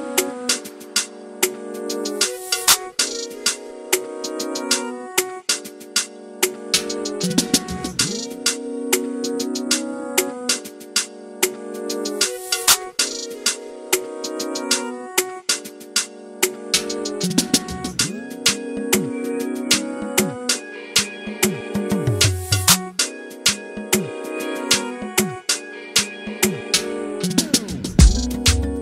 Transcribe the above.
(no speech)